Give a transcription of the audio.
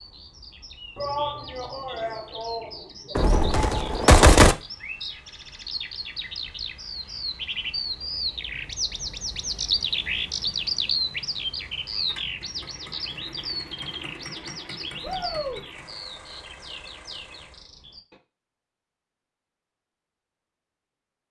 (no speech)